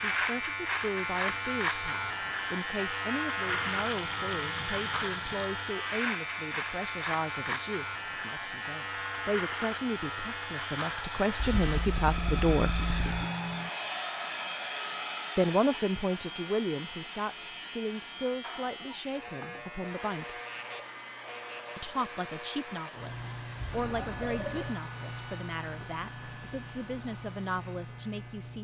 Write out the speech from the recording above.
He skirted the school by a field path, in case any of those narrow souls paid to employ so aimlessly the precious hours of his youth might be there. They would certainly be tactless enough to question him as he passed the door. Then one of them pointed to William, who sat, feeling still slightly shaken, upon the bank. Talk like a cheap novelist, or like a very good novelist for the matter of that, if it's the business of a novelist to make you see